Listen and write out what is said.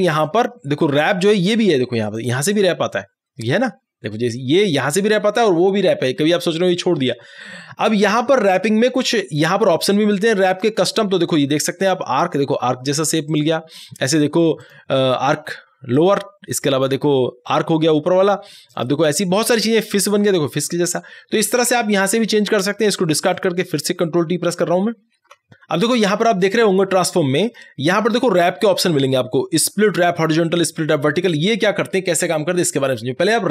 यहाँ पर देखो रैप जो है ये भी है, देखो यहाँ पर यहाँ से भी रैप आता है, ये है ना, देखो जैसे ये यहाँ से भी रैप आता है और वो भी रैप है। कभी आप सोच रहे हो ये छोड़ दिया। अब यहाँ पर रैपिंग में कुछ यहाँ पर ऑप्शन भी मिलते हैं रैप के कस्टम। तो देखो ये देख सकते हैं आप, आर्क, देखो आर्क जैसा शेप मिल गया, ऐसे देखो आर्क लोअर, इसके अलावा देखो आर्क हो गया ऊपर वाला। अब देखो ऐसी बहुत सारी चीजें, फिश बन गया, देखो फिश के जैसा। तो इस तरह से आप यहाँ से भी चेंज कर सकते हैं। इसको डिस्कार्ड करके फिर से Ctrl+T प्रेस कर रहा हूं मैं। अब देखो यहाँ पर आप देख रहे होंगे ट्रांसफॉर्म में, यहाँ पर देखो रैप के ऑप्शन मिलेंगे आपको, split rap, horizontal, split rap, vertical. ये क्या करते हैं, कैसे काम करते हैं, इसके बारे में समझिए। पहले आप